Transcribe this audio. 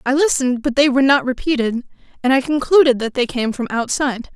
I listened, but they were not repeated, and I concluded that they came from outside.